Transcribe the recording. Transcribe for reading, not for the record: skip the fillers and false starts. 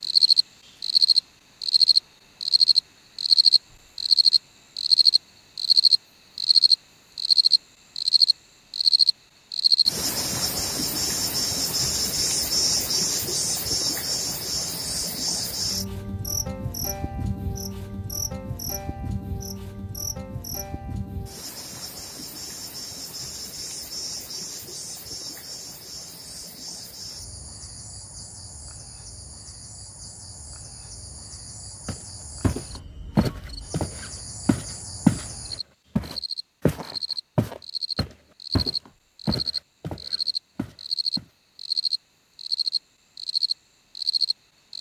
(no speech)